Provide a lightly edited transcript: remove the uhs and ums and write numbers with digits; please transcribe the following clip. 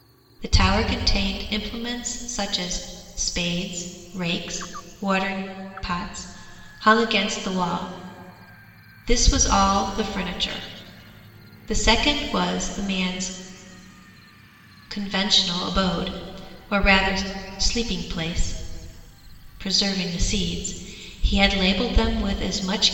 The tower contained implements such as spades, rakes, watering pots, hung against the wall. This was all the furniture. The second was the man's conventional abode, or rather sleeping place, preserving the seeds. He had labelled them with as much